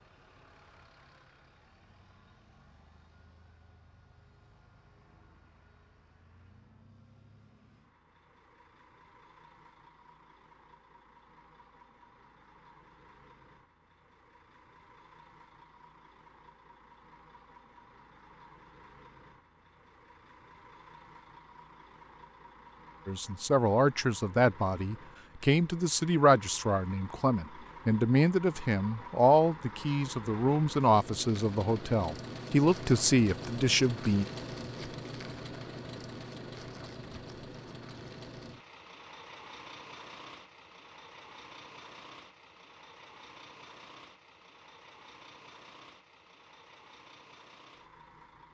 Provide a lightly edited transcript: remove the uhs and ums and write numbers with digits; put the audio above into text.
And several archers of that body came to the city registrar named Clement, and demanded of him all the keys of the rooms and offices of the hotel. He looked to see if the dish of meat